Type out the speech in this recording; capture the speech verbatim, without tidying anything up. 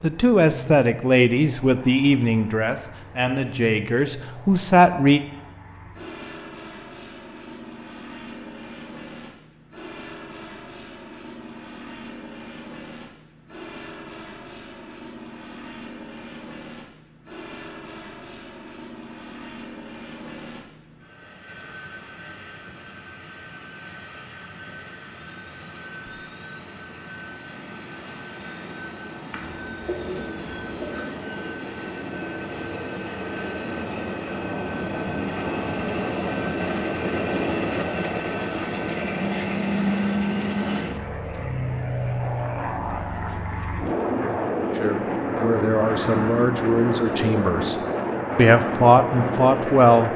The two aesthetic ladies with the evening dress and the Jagers who sat reading where there are some large rooms or chambers. We have fought and fought well.